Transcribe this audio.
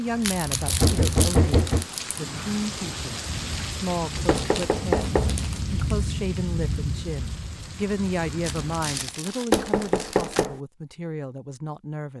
young man about to take over with clean features, small, close-clipped head, and close-shaven lip and chin, given the idea of a mind as little encumbered as possible with material that was not nervous.